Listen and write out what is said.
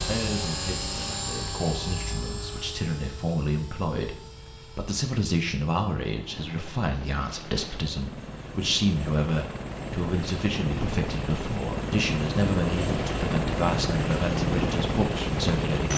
As in Finland, of course, instruments which tyranny formerly employed, but the civilization of our age has refined the arts of despotism, which seemed, however, to have been sufficiently perfected before. Edition has never been able to prevent a vast number of anti-British books from circulating